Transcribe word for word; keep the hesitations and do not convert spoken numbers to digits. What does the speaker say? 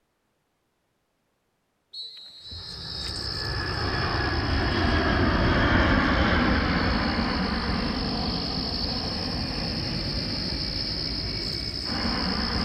(no speech)